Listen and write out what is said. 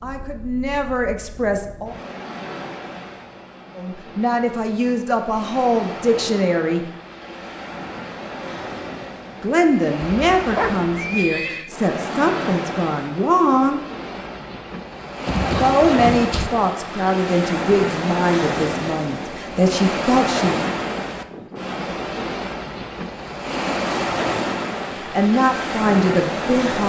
I could never express all, not if I used up a whole dictionary. Glenda never comes here except something's gone wrong. So many thoughts crowded into Rig's mind at this moment that she felt and not find it a bit hard